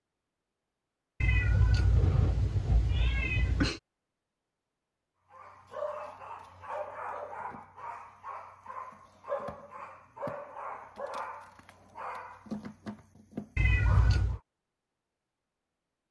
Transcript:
(no speech)